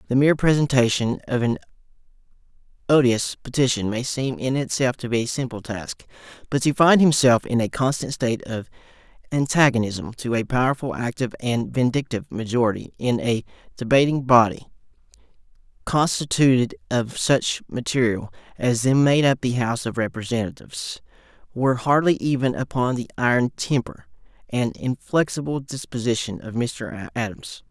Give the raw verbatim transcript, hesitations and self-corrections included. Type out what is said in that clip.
The mere presentation of an odious petition may seem in itself to be a simple task, but to find himself in a constant state of antagonism to a powerful, active, and vindictive majority in a debating body constituted of such material as then made up the House of Representatives, were hardly even upon the iron temper and inflexible disposition of Mister Adams.